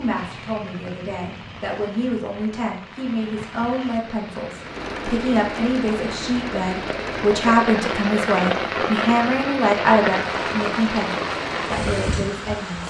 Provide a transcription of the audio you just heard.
Master told me the other day that when he was only 10, he made his own lead pencils, picking up any bits of sheet lead which happened to come his way, and hammering the lead out of them and making pencils that were as good as anything.